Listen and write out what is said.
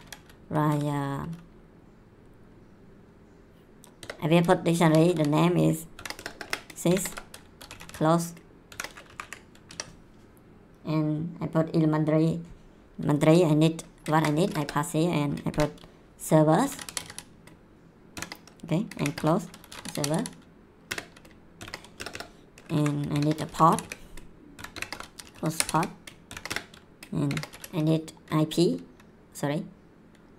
Raya. I will put dictionary. The name is 6 close. And I put elementary. I need what I need. I pass here and I put servers. Okay, and close server. And I need a port. Close port. And I need IP. Sorry.